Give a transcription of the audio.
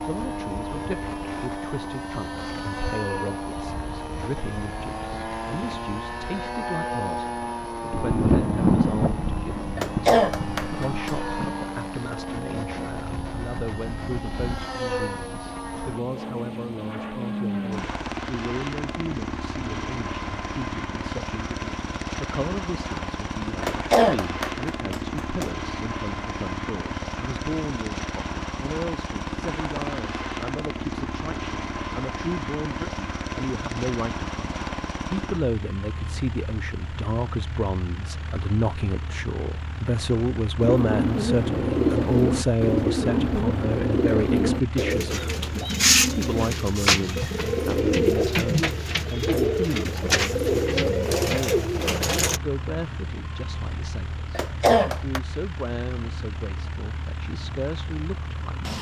The other trees were different, with twisted trunks and pale red blossoms, dripping with juice, and this juice tasted like marzipan. But when the vendor was armed to give them one shot cut the aftermast main shroud, another went through the boat's wings. There was, however, a large party on board who were in no humour to see an Englishman treated with such indignity. The colour of this house was the green, and it had 2 pillars in front of the front door. It was born with coffee on Earl Street, 7 Dials. My mother keeps a tripe shop. I'm a true-born Briton, and you have no right to come. Deep below them they could see the ocean, dark as bronze, and knocking at the shore. The vessel was well manned, certainly, and all sail was set upon her in a very expeditious manner. People like our marine go barefooted just like the sailors. She was so brown and so graceful that she scarcely looked like